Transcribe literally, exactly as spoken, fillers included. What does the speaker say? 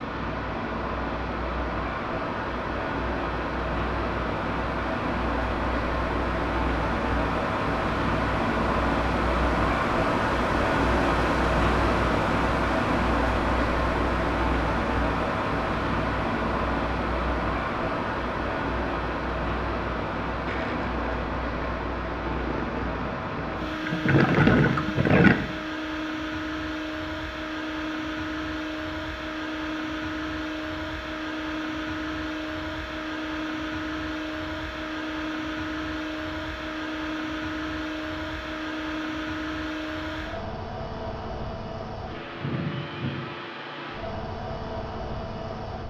(no speech)